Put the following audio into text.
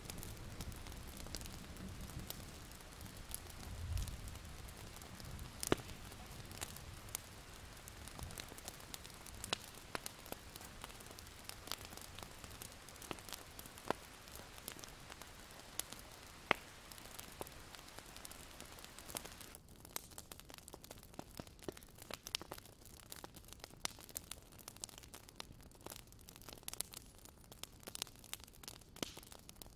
(no speech)